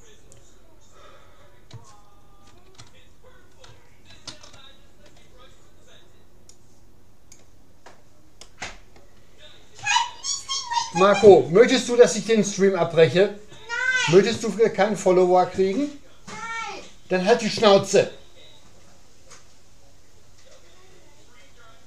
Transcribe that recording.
Marco, möchtest du, dass ich den Stream abbreche? Nein. Möchtest du keinen Follower kriegen? Nein. Dann halt die Schnauze.